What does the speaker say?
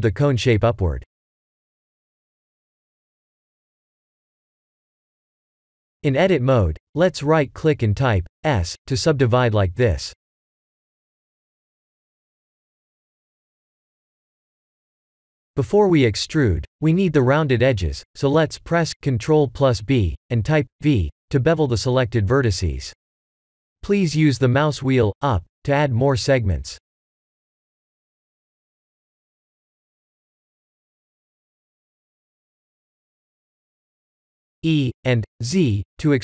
the cone shape upward. In edit mode, let's right-click and type S to subdivide like this. Before we extrude, we need the rounded edges, so let's press Ctrl+B and type V to bevel the selected vertices. Please use the mouse wheel up to add more segments. E and Z to